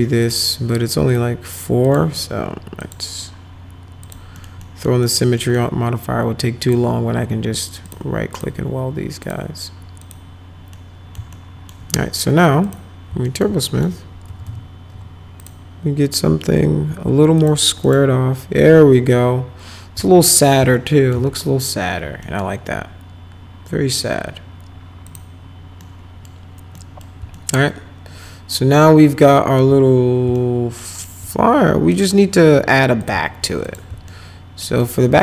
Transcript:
this, but it's only like 4, so let's throwing the symmetry modifier will take too long when I can just right click and weld these guys. Alright, so now when we TurboSmith, we get something a little more squared off. There we go. It's a little sadder too. It looks a little sadder, and I like that. Very sad. Alright, so now we've got our little flyer. We just need to add a back to it. So for the back